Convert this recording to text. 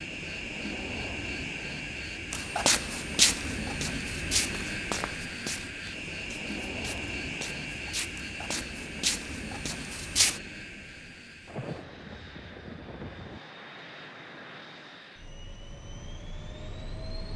(no speech)